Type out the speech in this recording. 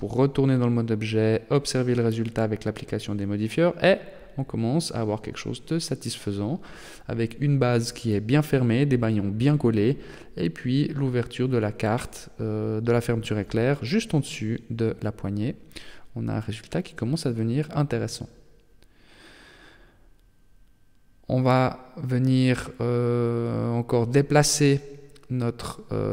pour retourner dans le mode objet, observer le résultat avec l'application des modifieurs et on commence à avoir quelque chose de satisfaisant avec une base qui est bien fermée, des maillons bien collés et puis l'ouverture de la carte de la fermeture éclair juste en dessus de la poignée. On a un résultat qui commence à devenir intéressant. On va venir encore déplacer notre